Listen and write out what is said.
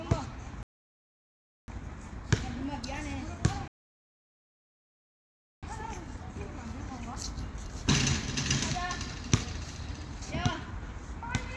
(no speech)